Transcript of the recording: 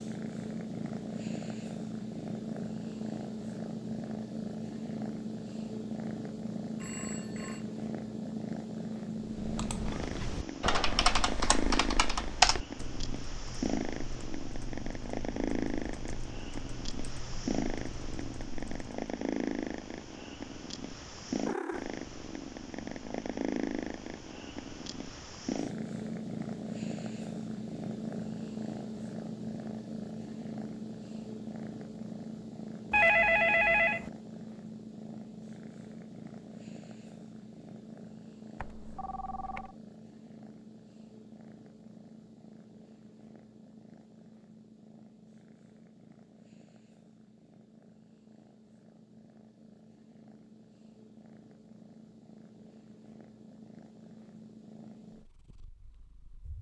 (no speech)